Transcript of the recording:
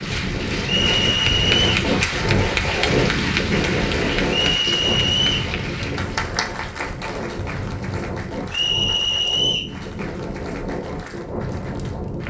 (no speech)